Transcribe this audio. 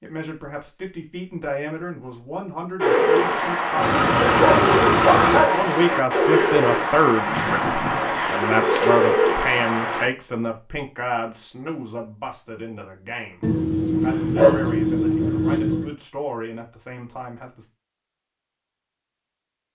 It measured perhaps 50 feet in diameter and was 130 feet high. One week I slipped in a third trick, and that's where the pancakes and the pink-eyed snoozer busted into the game. Who has the literary ability to write a good story and at the same time has the